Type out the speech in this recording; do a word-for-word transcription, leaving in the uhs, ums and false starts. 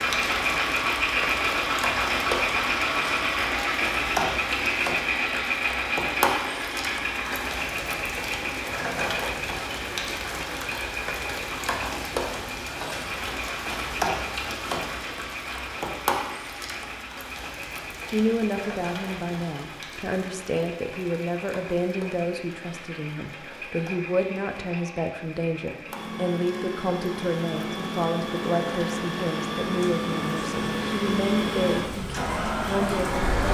He knew enough about him by now to understand that he would never abandon those who trusted in him, but he would not turn his back from danger and leave the Comte de Tournay to fall into the bloodthirsty hands that knew of no mercy. He remained very, wondering